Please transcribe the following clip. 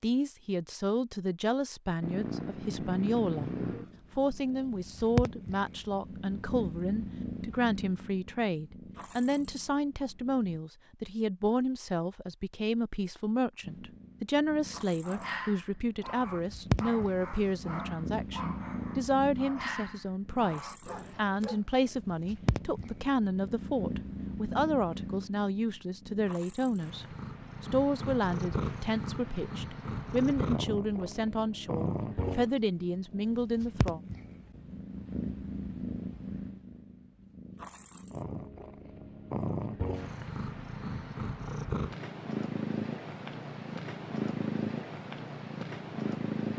These he had sold to the jealous Spaniards of Hispaniola, forcing them with sword, matchlock, and culverin to grant him free trade, and then to sign testimonials that he had borne himself as became a peaceful merchant. The generous slaver, whose reputed avarice nowhere appears in the transaction, desired him to set his own price, and, in place of money, took the cannon of the fort, with other articles now useless to their late owners. Stores were landed, tents were pitched, women and children were sent on shore, feathered Indians mingled in the throng.